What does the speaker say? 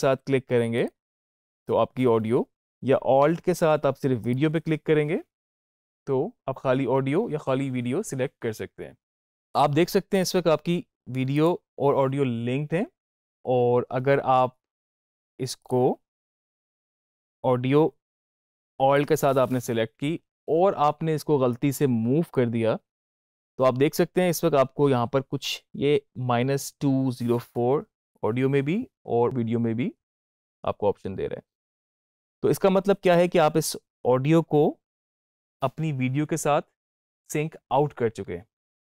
साथ क्लिक करेंगे तो आपकी ऑडियो, या ऑल्ट के साथ आप सिर्फ वीडियो पे क्लिक करेंगे तो आप खाली ऑडियो या खाली वीडियो सिलेक्ट कर सकते हैं। आप देख सकते हैं इस वक्त आपकी वीडियो और ऑडियो लिंक्ड हैं, और अगर आप इसको ऑडियो ऑल्ट के साथ आपने सिलेक्ट की और आपने इसको गलती से मूव कर दिया तो आप देख सकते हैं इस वक्त आपको यहाँ पर कुछ ये -204 ऑडियो में भी और वीडियो में भी आपको ऑप्शन दे रहा है। तो इसका मतलब क्या है कि आप इस ऑडियो को अपनी वीडियो के साथ सिंक आउट कर चुके हैं।